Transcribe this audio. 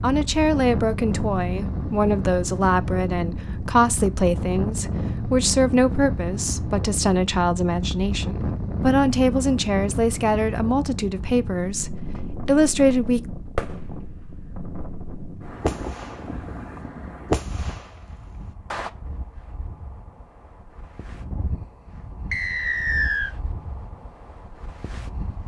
On a chair lay a broken toy, one of those elaborate and costly playthings which serve no purpose but to stun a child's imagination. But on tables and chairs lay scattered a multitude of papers, illustrated